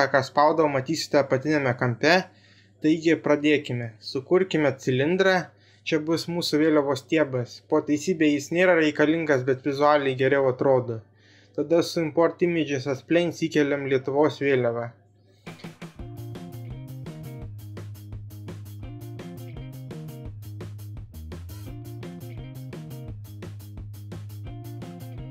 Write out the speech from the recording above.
ką spaudau, matysite apatiniame kampe. Taigi pradėkime. Sukurkime cilindrą. Čia bus mūsų vėliavos stiebas. Po teisybė jis nėra reikalingas, bet vizualiai geriau atrodo. Tada su Import Images as Planes įkeliam Lietuvos vėliavą.